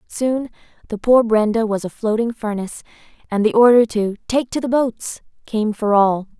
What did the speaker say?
Soon, the poor Brenda was a floating furnace, and the order to "take to the boats" came for all.